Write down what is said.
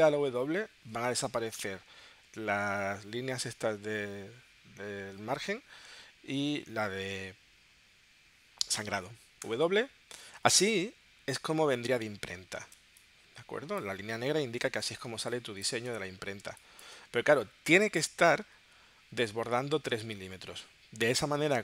a la W van a desaparecer las líneas estas del margen y la de sangrado. W. Así es como vendría de imprenta. ¿De acuerdo? La línea negra indica que así es como sale tu diseño de la imprenta. Pero claro, tiene que estar desbordando 3 milímetros. De esa manera,